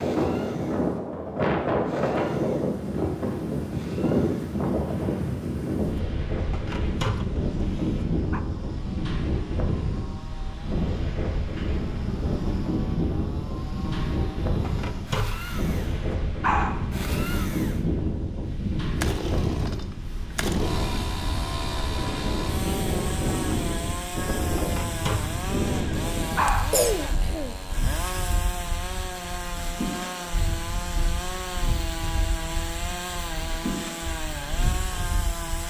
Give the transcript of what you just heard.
(no speech)